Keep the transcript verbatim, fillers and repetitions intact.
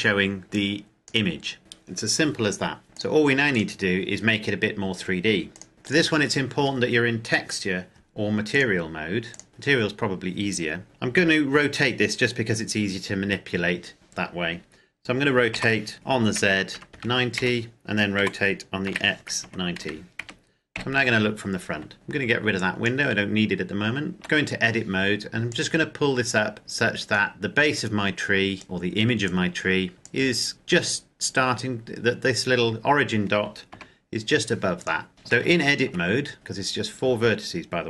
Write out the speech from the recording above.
showing the image. It's as simple as that. So all we now need to do is make it a bit more three D. For this one, it's important that you're in texture or material mode. Material is probably easier. I'm going to rotate this just because it's easy to manipulate that way. So I'm going to rotate on the Z ninety and then rotate on the X ninety. I'm now going to look from the front. I'm going to get rid of that window. I don't need it at the moment. Go into edit mode and I'm just going to pull this up such that the base of my tree, or the image of my tree, is just starting, that this little origin dot is just above that. So in edit mode, because it's just four vertices by the way,